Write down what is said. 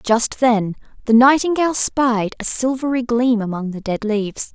Just then, the nightingale spied a silvery gleam among the dead leaves.